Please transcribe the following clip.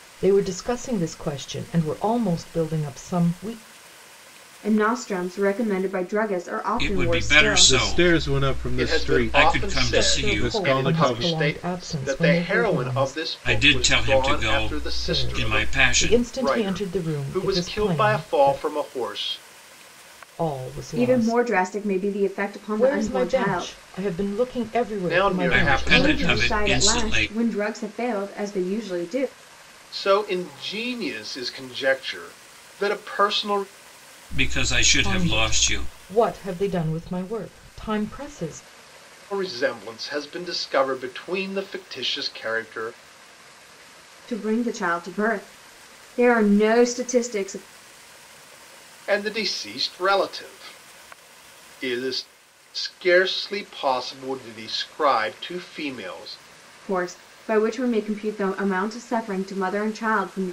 They were discussing this question and were almost building up some weak. And nostrums recommended by druggists are often worse. It would be better so. The stairs went up from this street. I could come to see you. That the heroine of this book I did tell him to go in my passion. The instant he entered the room, who was killed by a fall from a horse. All was lost. Even more drastic may be the effect upon the unborn child. I have been looking everywhere for my bench. Children decide at last when drugs have failed, as they usually do. So ingenious is conjecture that a personal... Because I should have lost you. What have they done with my work? Time presses. A resemblance has been discovered between the fictitious character to bring the child to birth. There are no statistics and the deceased relative. It is scarcely possible to describe two females, of course, by which we may compute the amount of suffering to mother and child from